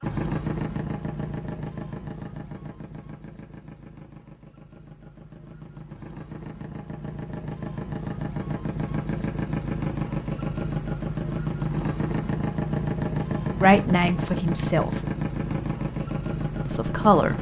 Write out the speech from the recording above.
Right name for himself. Of color